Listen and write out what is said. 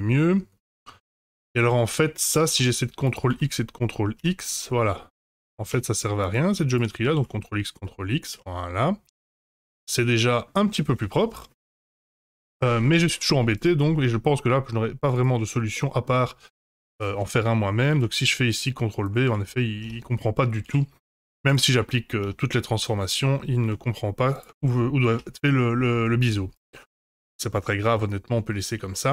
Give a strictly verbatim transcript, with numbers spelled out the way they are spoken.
mieux. Et alors en fait, ça, si j'essaie de contrôle X et de contrôle X, voilà. En fait, ça ne servait à rien, cette géométrie-là, donc contrôle X, contrôle X, voilà. C'est déjà un petit peu plus propre. Euh, mais je suis toujours embêté, donc, et je pense que là, je n'aurai pas vraiment de solution à part euh, en faire un moi-même. Donc si je fais ici contrôle B, en effet, il ne comprend pas du tout. Même si j'applique euh, toutes les transformations, il ne comprend pas où, où doit être fait le, le, le biseau. C'est pas très grave, honnêtement, on peut laisser comme ça.